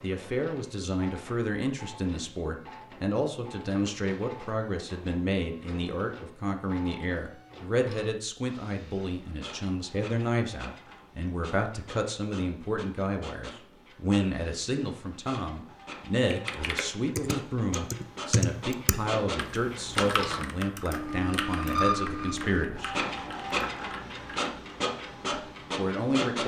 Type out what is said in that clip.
The affair was designed to further interest in the sport and also to demonstrate what progress had been made in the art of conquering the air. The red-headed, squint-eyed bully and his chums had their knives out and were about to cut some of the important guy wires when, at a signal from Tom, Ned, with a sweep of his broom, sent a big pile of dirt, sawdust, and lampblack down upon the heads of the conspirators. For it only required